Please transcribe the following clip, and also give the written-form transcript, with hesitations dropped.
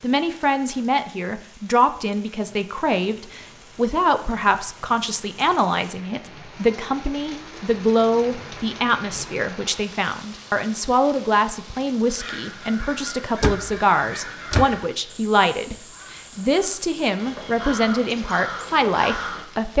The many friends he met here dropped in because they craved, without perhaps consciously analyzing it, the company, the glow, the atmosphere which they found, and swallowed a glass of plain whiskey and purchased a couple of cigars, one of which he lighted. This, to him, represented in part high life, a